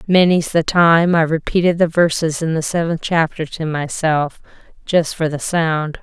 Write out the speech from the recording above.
Many's the time I repeated the verses in the 7th chapter to myself, just for the sound.